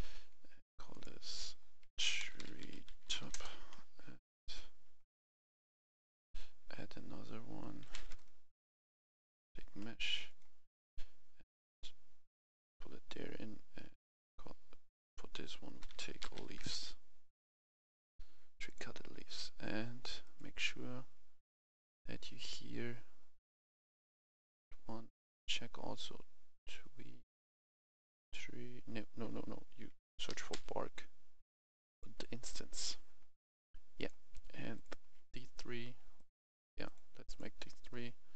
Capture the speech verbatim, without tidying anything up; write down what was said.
call this treetop, and add another one, take mesh, and put it there in, and call it, put this one, take leaves, tree cutted leaves, and make sure that you here one check also tree tree no no no no you search for bark, put the instance, yeah, and these three, yeah, let's make these three